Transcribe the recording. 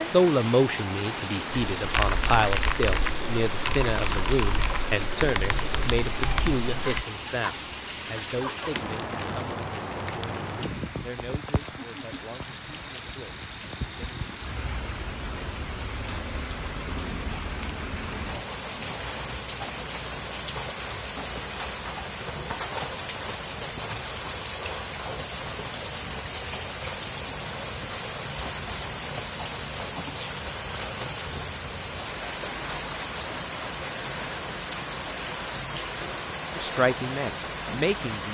Sola motioned me to be seated upon a pile of silks near the center of the room, and turning, made a peculiar hissing sound, as though signaling to someone in the audience. Their noses were but longitudinal slits at the centers of the circle, and their mouths were open with large holes. Striking manner, making